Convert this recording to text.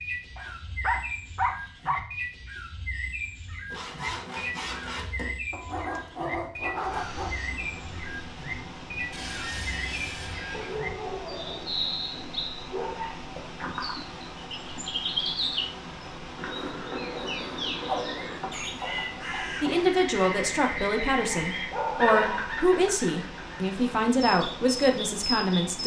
The individual that struck Billy Patterson. Or, who is he? If he finds it out, was good, Mrs. Condiments.